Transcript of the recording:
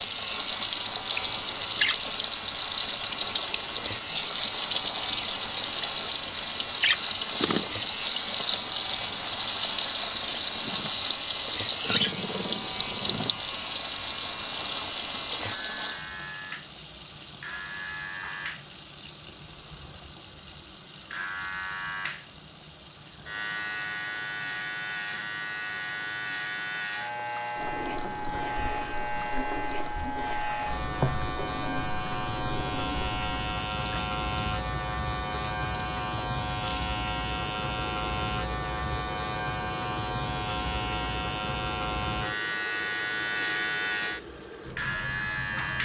(no speech)